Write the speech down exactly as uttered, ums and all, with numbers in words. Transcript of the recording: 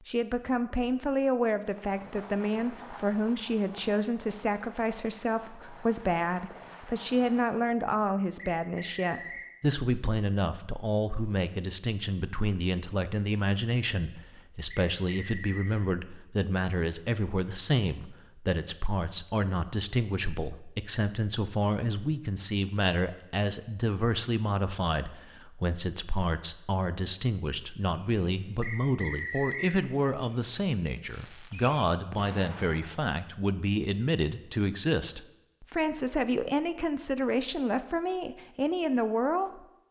She had become painfully aware of the fact that the man for whom she had chosen to sacrifice herself was bad, but she had not learned all his badness yet. This will be plain enough to all who make a distinction between the intellect and the imagination, especially if it be remembered that matter is everywhere the same, that its parts are not distinguishable, except in so far as we conceive matter as diversely modified, whence its parts are distinguished, not really, but modally. For if it were of the same nature, God, by that very fact, would be admitted to exist. Francis, have you any consideration left for me? Any in the world?